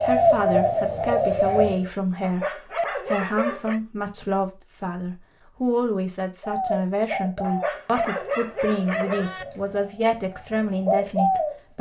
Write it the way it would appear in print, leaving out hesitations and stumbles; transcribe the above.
Her father had kept it away from her, her handsome, much-loved father, who always had such an aversion to it. What it would bring with it was as yet extremely indefinite,